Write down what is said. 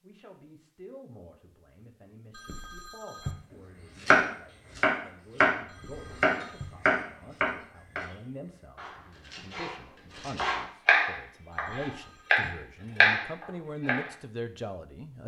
we shall be still more to blame if any mischief befall us, for it is not likely that would result from without knowing themselves to be conditional and punishments for its violation. Diversion. When the company were in the midst of their jollity, a